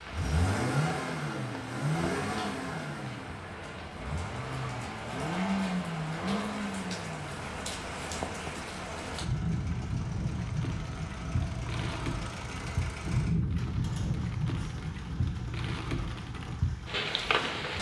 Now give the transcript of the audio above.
(no speech)